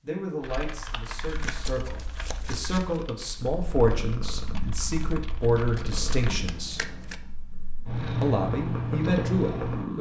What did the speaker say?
They were the lights of a certain circle, the circle of small fortunes and secret order distinctions. A lobby, he met Drua,